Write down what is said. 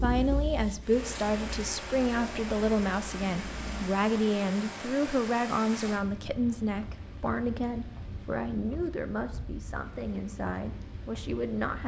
Finally, as Boots started to spring after the little mouse again, Raggedy Ann threw her rag arms around the kitten's neck. "Barney cat, for I knew there must be something inside, or she would not